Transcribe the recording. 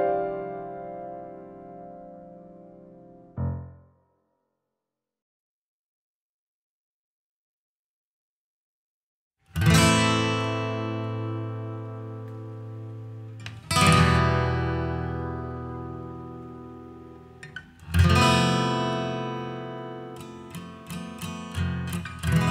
(no speech)